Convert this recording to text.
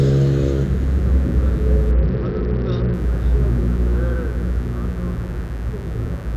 (no speech)